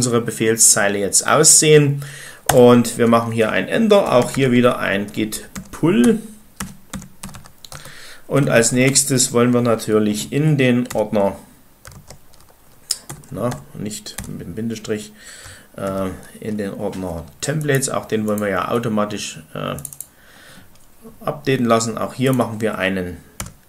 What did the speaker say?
unsere Befehlszeile jetzt aussehen. Und wir machen hier ein Enter, auch hier wieder ein Git Pull. Und als nächstes wollen wir natürlich in den Ordner, nicht mit dem Bindestrich, in den Ordner Templates, auch den wollen wir ja automatisch updaten lassen. Auch hier machen wir einen